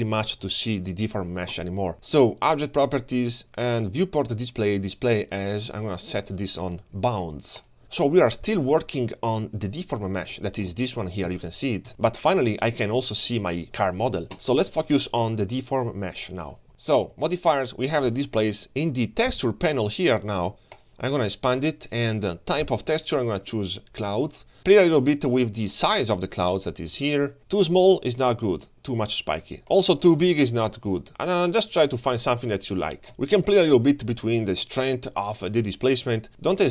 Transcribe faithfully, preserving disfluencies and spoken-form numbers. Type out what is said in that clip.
much to see the deform mesh anymore. So object properties and viewport display, display as, I'm gonna set this on bounds. So we are still working on the deform mesh, that is this one here, you can see it, but finally I can also see my car model. So let's focus on the deform mesh now. So modifiers, we have the displays in the texture panel here now. I'm gonna expand it, and uh, type of texture, I'm gonna choose clouds. Play a little bit with the size of the clouds that is here. Too small is not good, too much spiky. Also too big is not good. And uh, just try to find something that you like. We can play a little bit between the strength of uh, the displacement. Don't